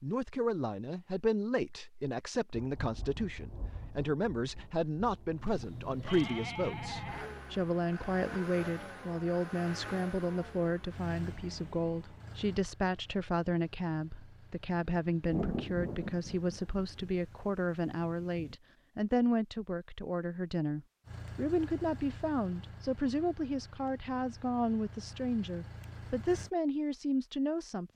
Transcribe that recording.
North Carolina had been late in accepting the Constitution, and her members had not been present on previous votes. Chauvelin quietly waited while the old man scrambled on the floor to find the piece of gold. She dispatched her father in a cab, the cab having been procured because he was supposed to be a quarter of an hour late, and then went to work to order her dinner. Reuben could not be found, so presumably his cart has gone with the stranger. But this man here seems to know something.